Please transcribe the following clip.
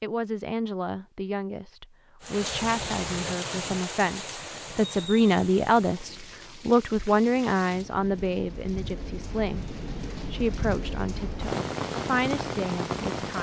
It was as Angela, the youngest, was chastising her for some offense, that Sabrina, the eldest, looked with wondering eyes on the babe in the gypsy sling. She approached on tiptoe. The finest day of its kind.